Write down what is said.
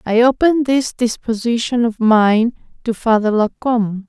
I open this disposition of mine to Father Lacombe.